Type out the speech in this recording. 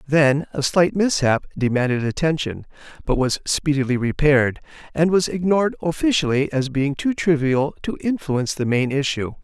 Then a slight mishap demanded attention, but was speedily repaired, and was ignored officially as being too trivial to influence the main issue.